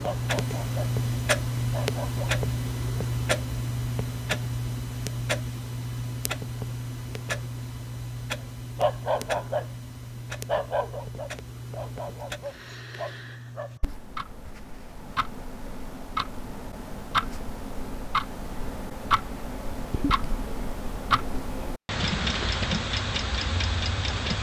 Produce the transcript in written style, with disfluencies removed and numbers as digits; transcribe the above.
(no speech)